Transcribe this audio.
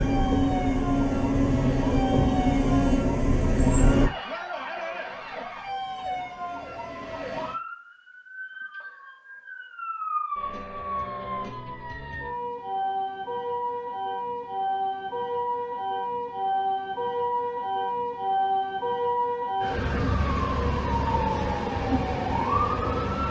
(no speech)